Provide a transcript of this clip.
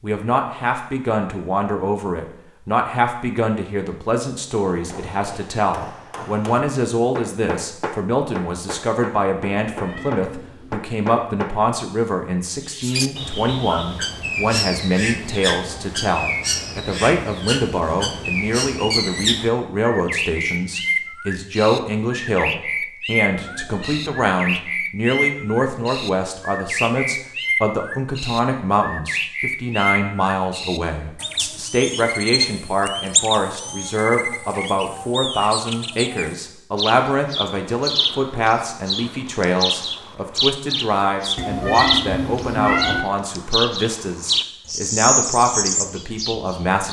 We have not half begun to wander over it, not half begun to hear the pleasant stories it has to tell. When one is as old as this, for Milton was discovered by a band from Plymouth who came up the Neponset River in 1621, one has many tales to tell. At the right of Lindaborough and nearly over the Reedville railroad stations is Joe English Hill, and to complete the round, nearly north-northwest are the summits of the Unkatonic Mountains, 59 miles away. State Recreation Park and Forest Reserve of about 4,000 acres, a labyrinth of idyllic footpaths and leafy trails, of twisted drives and walks that open out upon superb vistas, is now the property of the people of Massachusetts.